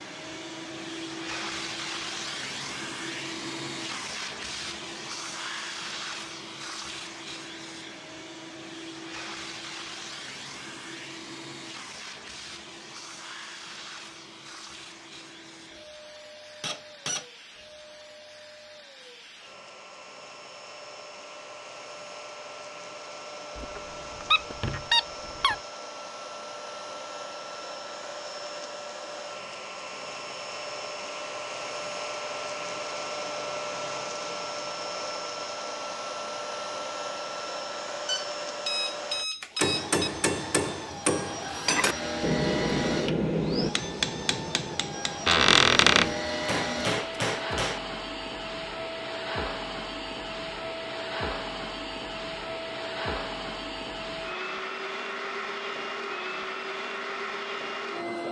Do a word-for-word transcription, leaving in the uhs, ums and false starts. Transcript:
(no speech)